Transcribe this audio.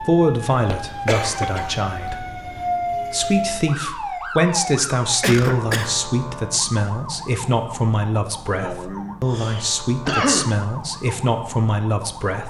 Forward violet, thus did I chide. Sweet thief, whence didst thou steal thy sweet that smells, if not from my love's breath? Thy sweet that smells, if not from my love's breath?